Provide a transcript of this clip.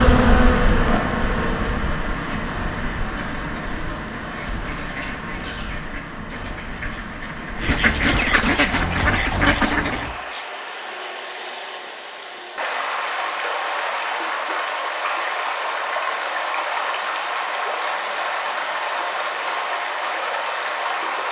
(no speech)